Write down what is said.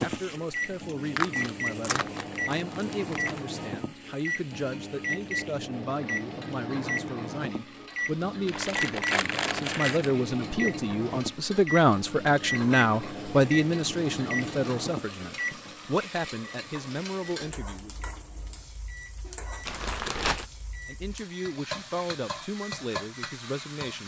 After a most careful rereading of my letter, I am unable to understand how you could judge that any discussion by you of my reasons for resigning would not be acceptable to you, since my letter was an appeal to you on specific grounds for action now by the administration on the federal suffrage men. What happened at his memorable interview with you? An interview which he followed up 2 months later with his resignation